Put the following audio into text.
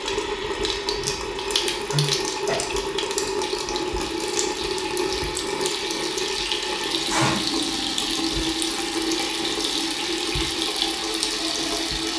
(no speech)